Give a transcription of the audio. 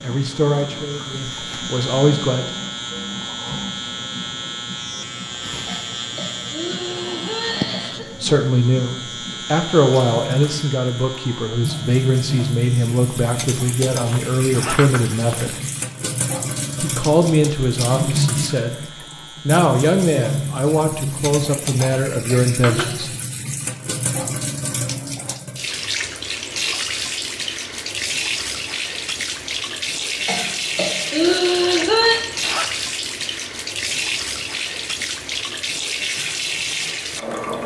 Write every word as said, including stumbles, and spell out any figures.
Every store I traded with was always glad. Certainly knew. After a while, Edison got a bookkeeper whose vagrancies made him look backwardly yet on the earlier primitive method. He called me into his office and said, "Now, young man, I want to close up the matter of your inventions."